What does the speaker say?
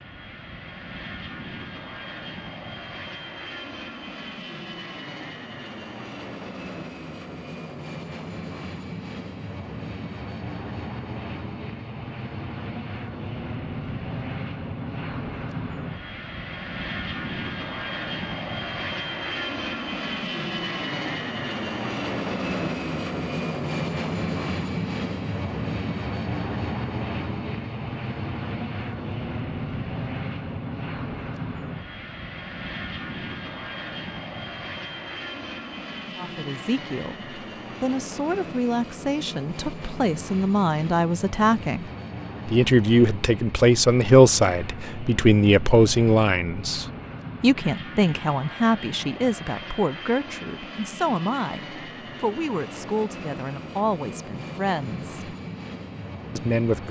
Prophet Ezekiel, then a sort of relaxation took place in the mind I was attacking. The interview had taken place on the hillside between the opposing lines. You can't think how unhappy she is about poor Gertrude, and so am I, for we were at school together and have always been friends. Men with